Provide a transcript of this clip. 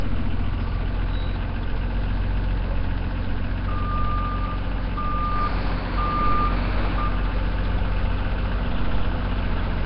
(no speech)